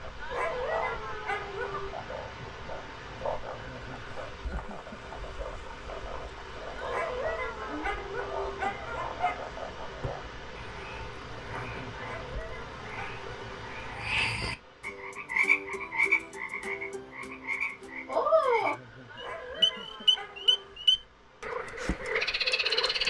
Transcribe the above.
(no speech)